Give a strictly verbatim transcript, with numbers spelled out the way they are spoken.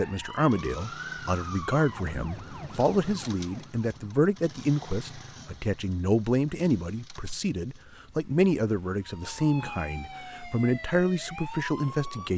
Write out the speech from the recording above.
that Mr. Armadale, out of regard for him, followed his lead, and that the verdict at the inquest, attaching no blame to anybody, proceeded, like many other verdicts of the same kind, from an entirely superficial investigation.